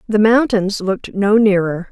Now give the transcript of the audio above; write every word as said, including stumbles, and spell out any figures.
The mountains looked no nearer.